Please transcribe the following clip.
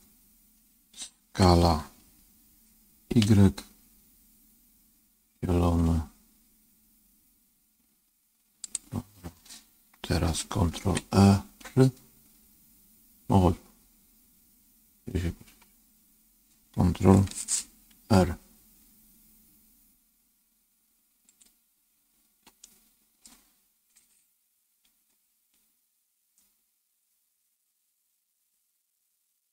skala Y zielony. Dobra. Teraz Ctrl E przy Ctrl R.